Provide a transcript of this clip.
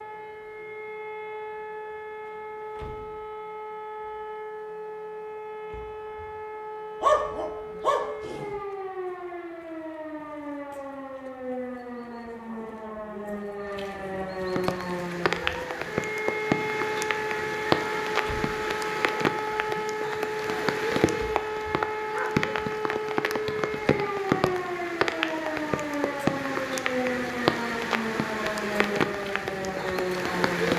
(no speech)